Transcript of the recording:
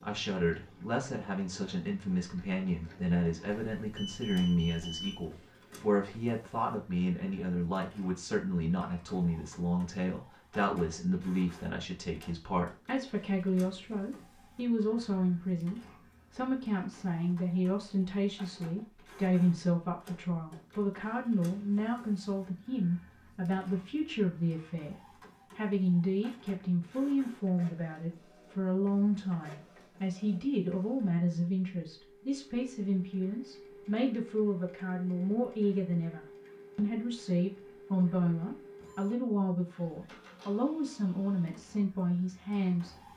I shuddered, less at having such an infamous companion than at his evidently considering me as his equal, for if he had thought of me in any other light he would certainly not have told me this long tale, doubtless in the belief that I should take his part. As for Cagliostro, he was also imprisoned, some accounts saying that he ostentatiously gave himself up for trial, for the Cardinal now consulted him about the future of the affair, having indeed kept him fully informed about it for a long time, as he did of all matters of interest. This piece of impudence made the fool of a cardinal more eager than ever, and had received from Boehmer, a little while before, along with some ornaments sent by his hands